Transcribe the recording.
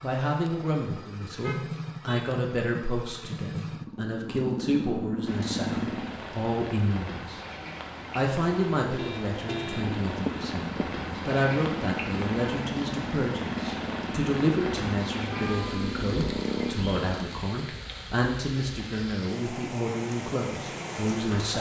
By having grumbled a little, I got a better post together, and have killed 2 boars and a sow, all inwards. I find in my book of letters, 20th of December, that I wrote that day a letter to Mr. Purtees, to deliver to Messrs. Biddulph and Co., to Lord Abercorn, and to Mr. Gurnall, with the order enclosed, those and a sow.